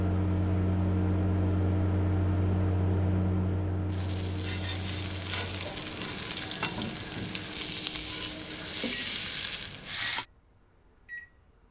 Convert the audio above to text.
(no speech)